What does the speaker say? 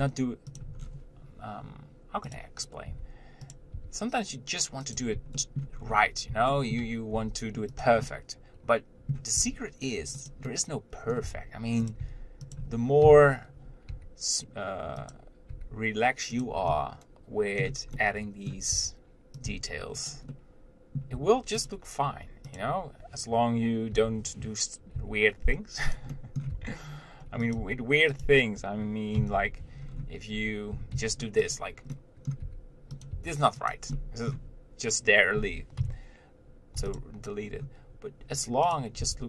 not do it. How can I explain? Sometimes you just want to do it right, you know? You want to do it perfect. But the secret is, there is no perfect. I mean, the more relaxed you are with adding these details, it will just look fine, you know? As long as you don't do weird things. I mean, with weird things, I mean, like, if you just do this, like, this is not right. This is just there, leave. So delete it. But as long as it just